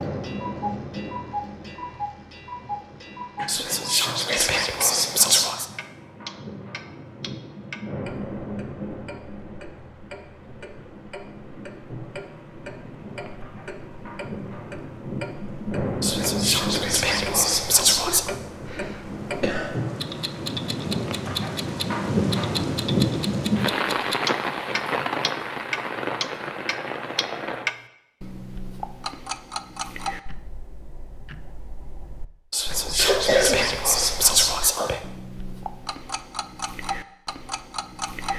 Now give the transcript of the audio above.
(no speech)